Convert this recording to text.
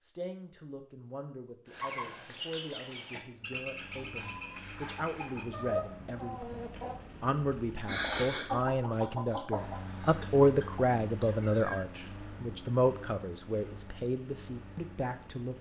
staying to look and wonder with the others before the others did his garret open, which outwardly was red everywhere. Onward we passed, both I and my conductor, up o'er the crag above another arch, which the moat covers, where it's paid the feet back to look